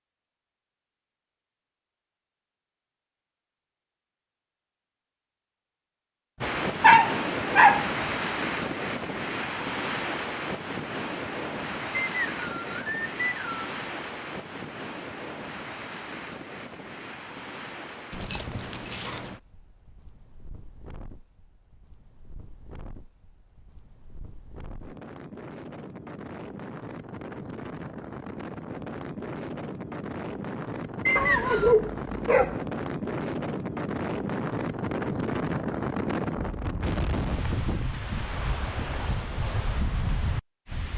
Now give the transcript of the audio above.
(no speech)